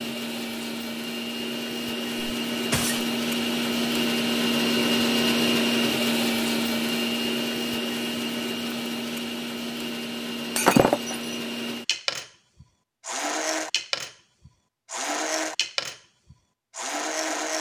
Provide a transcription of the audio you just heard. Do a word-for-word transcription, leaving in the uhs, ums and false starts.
(no speech)